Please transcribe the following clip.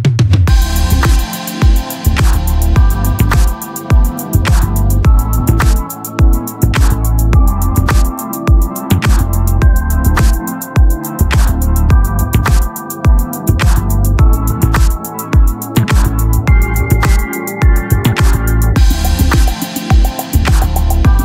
(no speech)